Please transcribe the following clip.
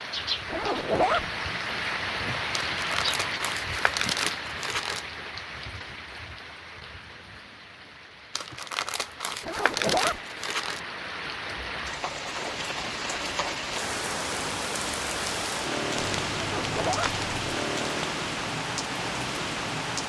(no speech)